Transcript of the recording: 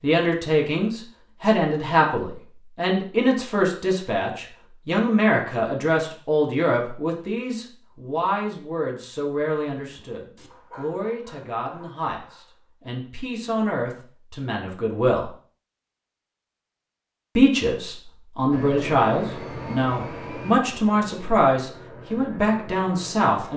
The undertakings had ended happily, and in its first dispatch, young America addressed old Europe with these wise words so rarely understood: "Glory to God in the highest, and peace on earth to men of good will." Beaches on the British Isles? No. Much to my surprise, he went back down south